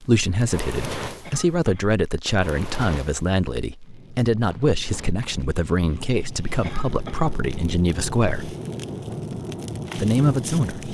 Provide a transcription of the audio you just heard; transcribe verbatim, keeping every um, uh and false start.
Lucien hesitated, as he rather dreaded the chattering tongue of his landlady, and did not wish his connection with the Vrain case to become public property in Geneva Square. The name of its owner